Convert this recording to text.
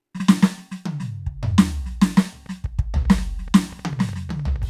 (no speech)